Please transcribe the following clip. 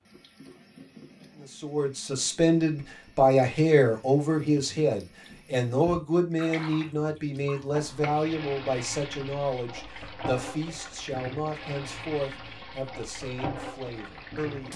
The sword suspended by a hair over his head. And though a good man need not be made less valuable by such a knowledge, the feasts shall not henceforth have the same flavor.